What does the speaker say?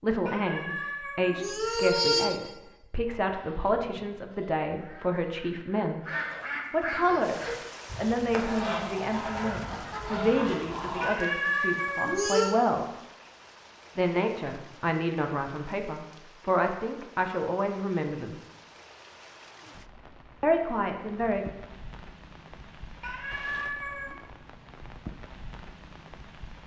Little Anne, aged scarcely 8, picks out the politicians of the day for her chief men. What colour? And then they point to the empty men, for they believe that the others see the cloth quite well. Their nature I need not write on paper, for I think I shall always remember them. Very quiet and very...